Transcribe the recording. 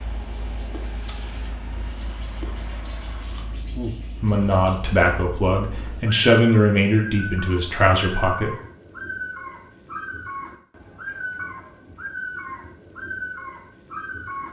from a gnawed tobacco plug and shoving the remainder deep into his trouser pocket.